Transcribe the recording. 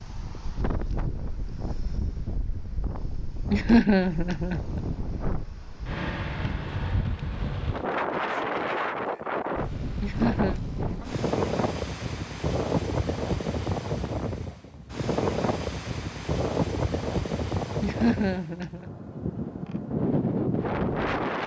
(no speech)